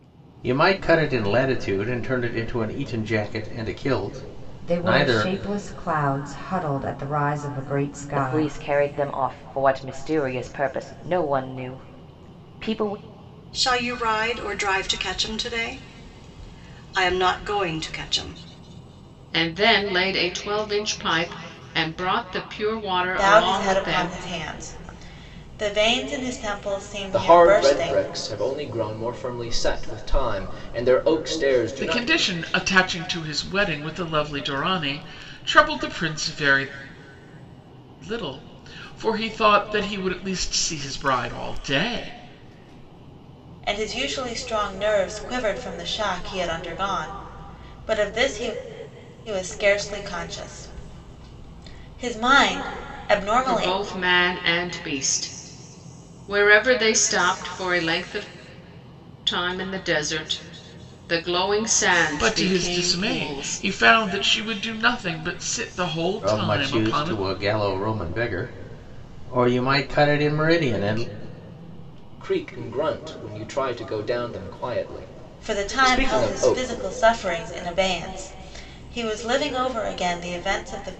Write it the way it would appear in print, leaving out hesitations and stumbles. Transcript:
You might cut it in latitude and turn it into an Eton jacket and a kilt. They were shapeless clouds huddled at the rise of a great sky. The police carried them off for what mysterious purpose no one knew. Shall you ride or drive to Ketchum today? I am not going to Ketchum. And then laid a 12-inch pipe and brought the pure water along with them. Bowed his head upon his hands. The veins in his temples seemed bursting. The hard red bricks have only grown more firmly set with time, and their oak stairs do not... The condition attaching to his wedding with the lovely Dorani troubled the prince very little, for he thought that he would at least see his bride all day. And his usually strong nerves quivered from the shock he had undergone, but of this he was scarcely conscious. His mind, abnormally... For both man and beast. Wherever they stopped for a length of time in the desert, the glowing sands But to his dismay, pools. He found that she would do nothing but sit the whole time much use upon to a Gallo-Roman beggar. Or you might cut it in meridian and creak and grunt when you try to go down them quietly. For the time held his physical sufferings in abeyance. He was living over again the events of the